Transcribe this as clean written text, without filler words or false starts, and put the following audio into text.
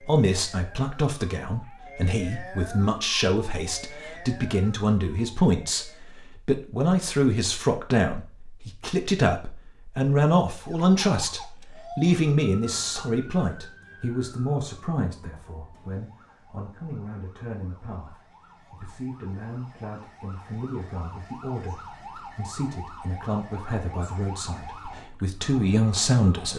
On this I plucked off the gown, and he, with much show of haste, did begin to undo his points. But when I threw his frock down, he clipped it up and ran off all untrussed, leaving me in this sorry plight. He was the more surprised, therefore, when, on coming round a turn in the path, he perceived a man clad in familiar garb of the order, and seated in a clump of heather by the roadside, with 2 young sounders